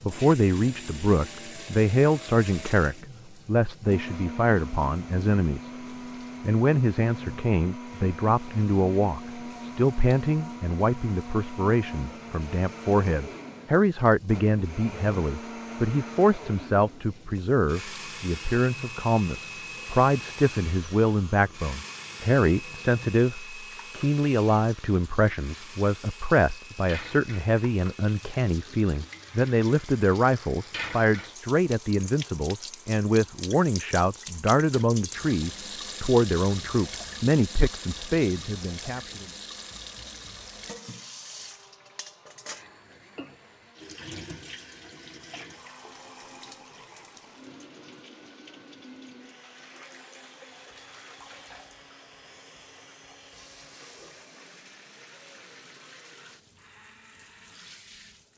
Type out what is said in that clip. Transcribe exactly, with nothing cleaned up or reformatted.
Before they reached the brook, they hailed Sergeant Carrick, lest they should be fired upon as enemies. And when his answer came, they dropped into a walk, still panting and wiping the perspiration from damp foreheads. Harry's heart began to beat heavily, but he forced himself to preserve the appearance of calmness. Pride stiffened his will and backbone. Harry, sensitive, keenly alive to impressions, was oppressed by a certain heavy and uncanny feeling. Then they lifted their rifles, fired straight at the Invincibles, and with warning shouts darted among the trees toward their own troops. Many picks and spades had been captured.